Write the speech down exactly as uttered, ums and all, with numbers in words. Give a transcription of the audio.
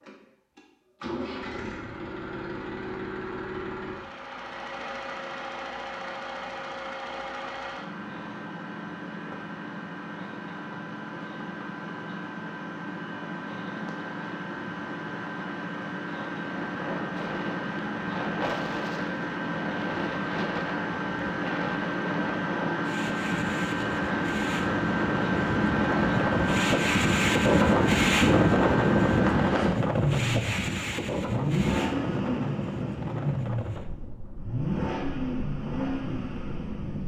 (no speech)